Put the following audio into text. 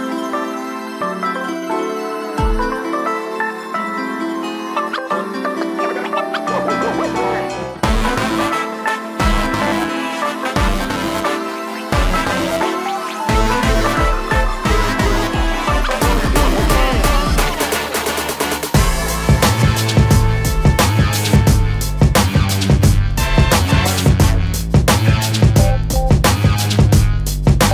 (no speech)